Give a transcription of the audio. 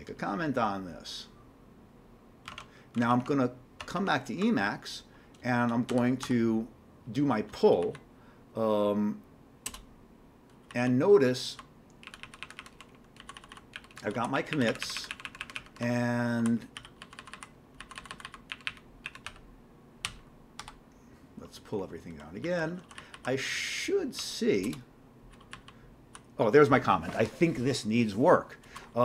make a comment on this. Now I'm going to come back to Emacs and I'm going to do my pull. And notice I've got my commits, and let's pull everything down again. I should see, oh, there's my comment. I think this needs work.